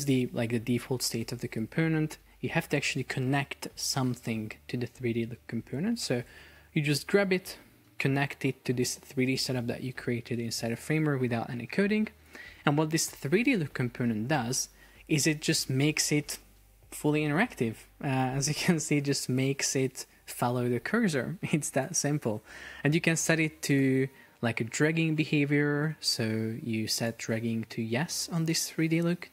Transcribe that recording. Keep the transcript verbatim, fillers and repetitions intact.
the like the default state of the component, you have to actually connect something to the three D component. So you just grab it, connect it to this three D setup that you created inside of Framer without any coding. And what this three D look component does is it just makes it fully interactive. Uh, as you can see, it just makes it follow the cursor. It's that simple. And you can set it to like a dragging behavior. So you set dragging to yes on this three D look